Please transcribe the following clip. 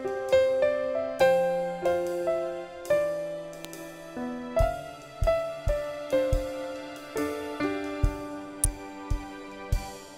(no speech)